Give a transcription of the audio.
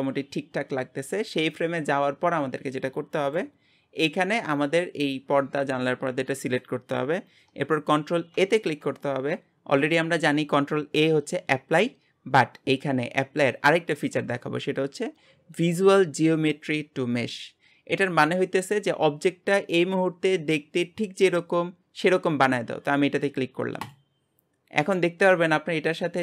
মোটামুটি ঠিকঠাক লাগতেছে। সেই ফ্রেমে যাওয়ার পর আমাদেরকে যেটা করতে হবে, এইখানে আমাদের এই পর্দা জানলার পর্দাটা সিলেক্ট করতে হবে। এরপর কন্ট্রোল এতে ক্লিক করতে হবে। অলরেডি আমরা জানি কন্ট্রোল এ হচ্ছে অ্যাপ্লাই, বাট এইখানে অ্যাপ্লাইয়ের আরেকটা ফিচার দেখাবো, সেটা হচ্ছে ভিজুয়াল জিওমেট্রি টু মেশ। এটার মানে হইতেছে যে অবজেক্টটা এই মুহূর্তে দেখতে ঠিক যেরকম সেরকম বানায় দাও। তো আমি এটাতে ক্লিক করলাম। এখন দেখতে পারবেন আপনার এটার সাথে